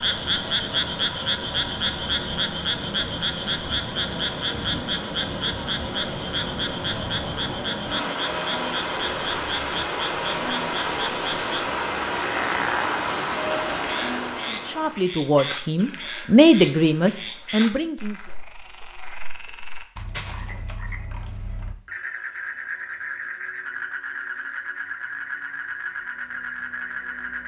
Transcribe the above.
Sharply towards him, made a grimace, and bringing